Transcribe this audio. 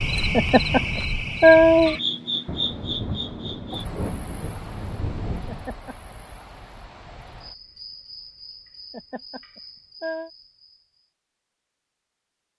(no speech)